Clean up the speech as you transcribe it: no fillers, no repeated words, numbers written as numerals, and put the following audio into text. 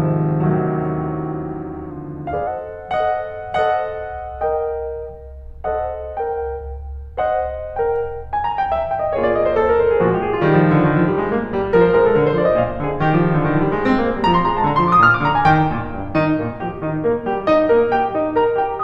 (no speech)